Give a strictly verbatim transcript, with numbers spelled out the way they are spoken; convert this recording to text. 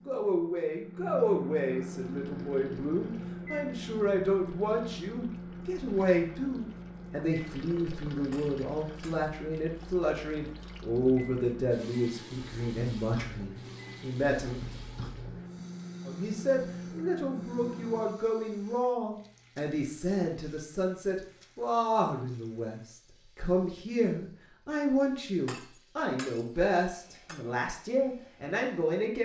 "Go away, go away," said Little Boy Blue. "I'm sure I don't want you. Get away, do!" And they flew through the wood, all flattering and fluttering, over the dead leaves flickering and muttering. He met him. He said, "Little brook, you are going wrong." And he said to the sunset, far in the west, "Come here, I want you, I know best. Last year, and I'm going again.